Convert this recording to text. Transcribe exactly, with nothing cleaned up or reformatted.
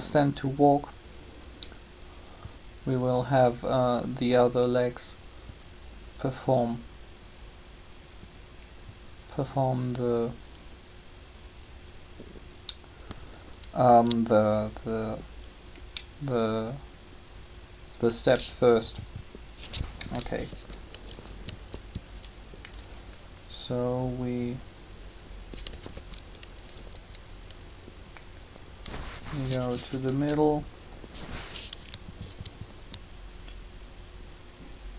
stand to walk, we will have uh, the other legs perform perform the um, the the the the step first. Okay. So we we go to the middle.